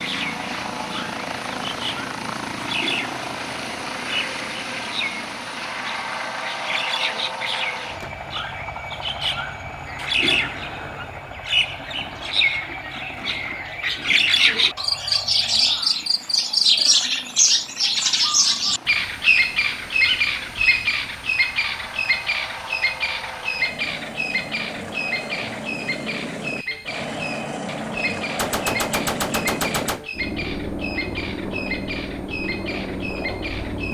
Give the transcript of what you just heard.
(no speech)